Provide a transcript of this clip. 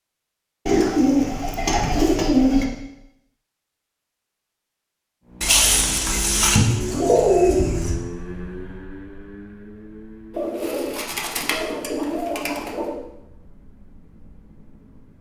(no speech)